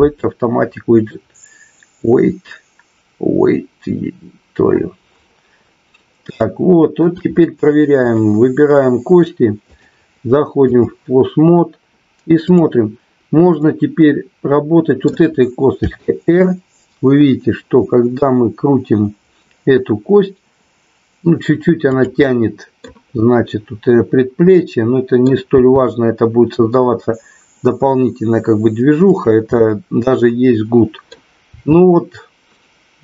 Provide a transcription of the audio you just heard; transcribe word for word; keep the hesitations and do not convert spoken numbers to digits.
wait automatic widget. Wait, wait, твою. Так, вот, вот теперь проверяем. Выбираем кости, заходим в плюс мод и смотрим. Можно теперь работать вот этой косточкой R. Вы видите, что когда мы крутим эту кость, ну чуть-чуть она тянет, значит, тут предплечье, но это не столь важно, это будет создаваться дополнительная как бы движуха, это даже есть гуд. Ну вот.